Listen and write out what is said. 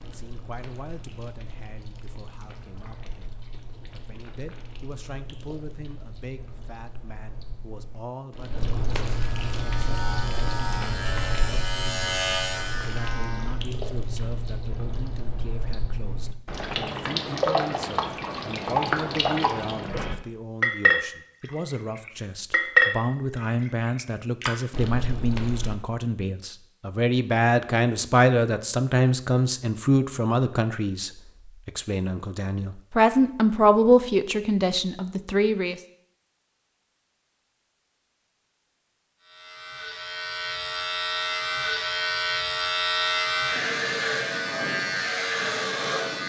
It seemed quite a while to Bert and Harry before Hal came up again, but when he did he was trying to pull with him a big, fat man who was all but unconscious, except for slightly bruised and blood-stained knuckles, so that they were not able to observe that the opening to the cave had closed. There were few people in the surf, and the boys made the view around as if they owned the ocean. It was a rough chest, bound with iron bands that looked as if they might have been used on cotton bales. "A very bad kind of spider that sometimes comes in fruit from other countries," explained Uncle Daniel. Present and probable future condition of the three races.